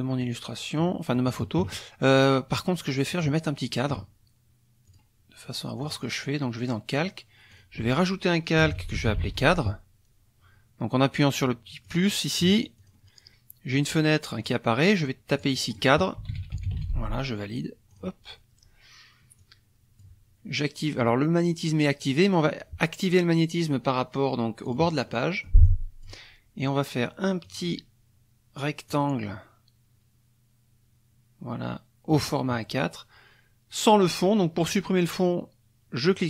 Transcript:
mon illustration, enfin de ma photo. Par contre, ce que je vais faire, je vais mettre un petit cadre, de façon à voir ce que je fais. Donc je vais dans calque, je vais rajouter un calque que je vais appeler cadre. Donc en appuyant sur le petit plus ici, j'ai une fenêtre qui apparaît, je vais taper ici cadre, voilà, je valide, hop. J'active, alors le magnétisme est activé, mais on va activer le magnétisme par rapport donc au bord de la page, et on va faire un petit rectangle, voilà, au format A4, sans le fond. Donc pour supprimer le fond, je clique